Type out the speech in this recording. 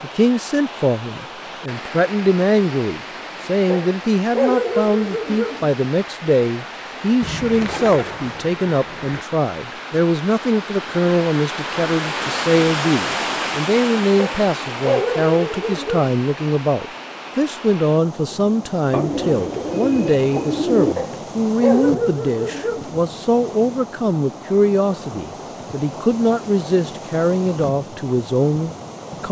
The king sent for him, and threatened him angrily, saying that if he had not found the thief by the next day, he should himself be taken up and tried. There was nothing for the Colonel or Mr. Kettledge to say or do, and they remained passive while Carroll took his time looking about. This went on for some time till, one day, the servant who removed the dish was so overcome with curiosity that he could not resist carrying it off to his own cottage.